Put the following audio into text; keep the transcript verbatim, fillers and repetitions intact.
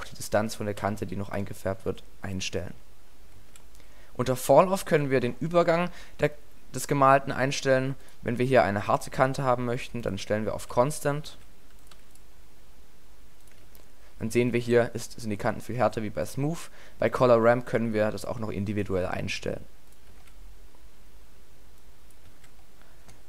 die Distanz von der Kante, die noch eingefärbt wird, einstellen. Unter Fall-Off können wir den Übergang der, des Gemalten einstellen. Wenn wir hier eine harte Kante haben möchten, dann stellen wir auf Constant. Dann sehen wir hier, ist, sind die Kanten viel härter wie bei Smooth. Bei Color Ramp können wir das auch noch individuell einstellen.